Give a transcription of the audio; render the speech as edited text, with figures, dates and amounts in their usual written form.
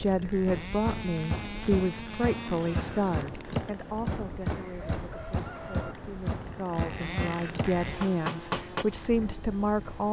Jed, who had brought me, he was frightfully scarred, and also decorated with a breastplate of human skulls and dried dead hands, which seemed to mark all